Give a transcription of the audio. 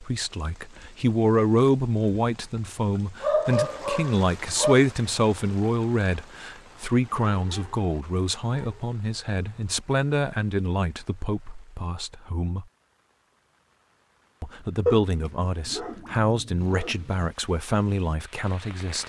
Priest-like, he wore a robe more white than foam, and king-like swathed himself in royal red. 3 crowns of gold rose high upon his head. In splendour and in light the Pope passed home. At the building of Ardis, housed in wretched barracks where family life cannot exist,